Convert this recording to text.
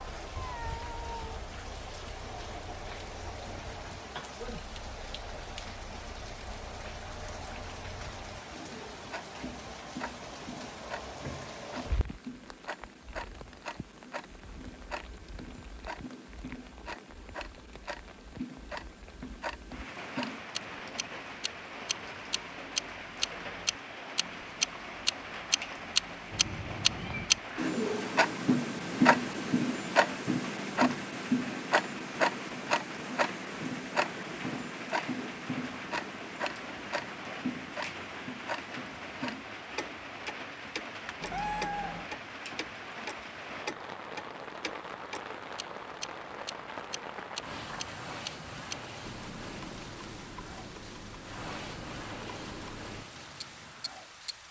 (no speech)